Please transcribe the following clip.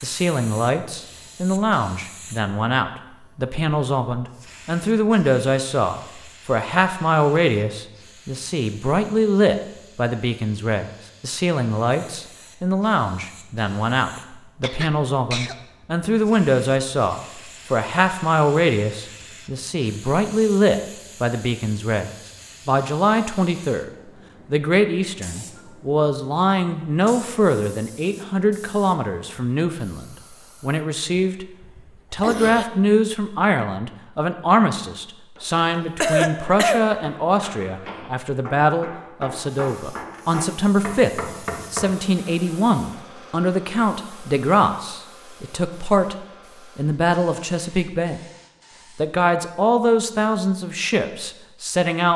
The ceiling lights in the lounge then went out. The panels opened, and through the windows I saw, for a half-mile radius, the sea brightly lit by the beacon's rays. The ceiling lights in the lounge then went out. The panels opened, and through the windows I saw, for a half-mile radius, the sea brightly lit by the beacon's rays. By July 23rd, the Great Eastern was lying no further than 800 kilometers from Newfoundland when it received telegraphed news from Ireland of an armistice signed between Prussia and Austria after the Battle of Sadowa. On September 5th, 1781, under the Count de Grasse, it took part in the Battle of Chesapeake Bay that guides all those thousands of ships setting out